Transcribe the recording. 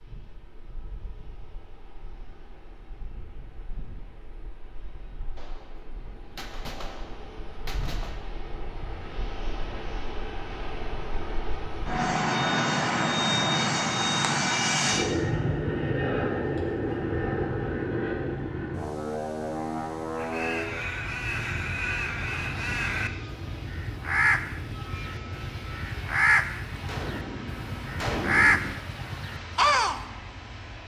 (no speech)